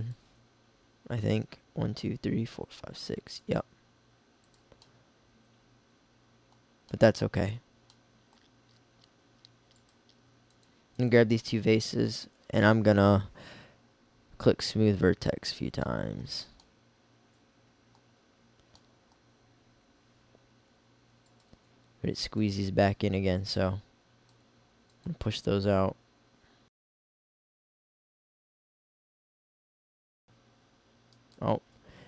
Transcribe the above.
I think 1, 2, 3, 4, 5, 6. Yep. But that's okay. I'm gonna grab these 2 vases, and I'm gonna click smooth vertex a few times. But it squeezes back in again, so I'm gonna push those out. Oh,